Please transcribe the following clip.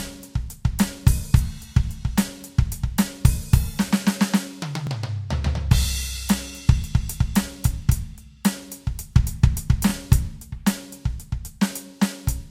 (no speech)